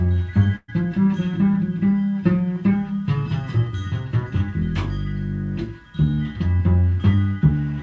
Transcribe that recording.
(no speech)